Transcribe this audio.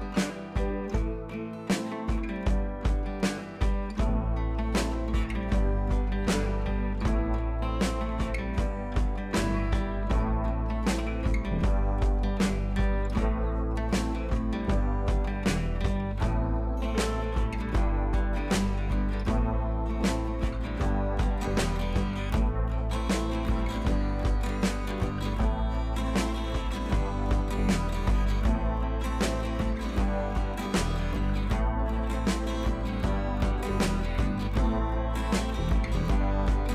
(no speech)